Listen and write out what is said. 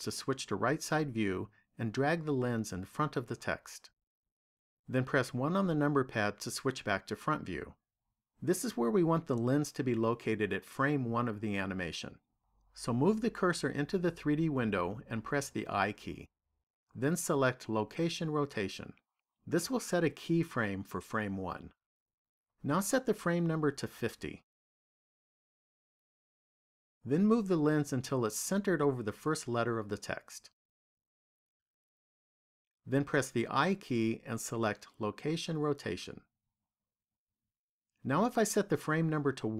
to switch to right side view and drag the lens in front of the text. Then press 1 on the number pad to switch back to front view. This is where we want the lens to be located at frame 1 of the animation. So move the cursor into the 3D window and press the I key. Then select Location Rotation. This will set a keyframe for frame 1. Now set the frame number to 50. Then move the lens until it's centered over the first letter of the text. Then press the I key and select Location Rotation. Now if I set the frame number to